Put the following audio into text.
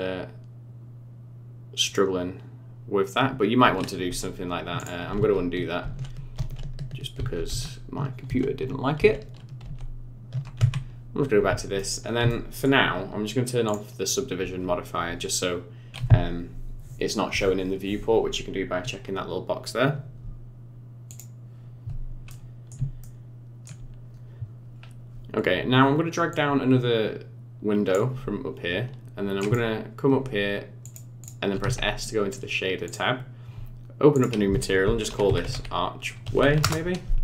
struggling with that, but you might want to do something like that. I'm going to undo that just because my computer didn't like it. I'm just going to go back to this, and then for now I'm just going to turn off the subdivision modifier just so it's not showing in the viewport, which you can do by checking that little box there. Okay, now I'm going to drag down another window from up here, and then I'm going to come up here and then press S to go into the shader tab. Open up a new material and just call this archway, maybe.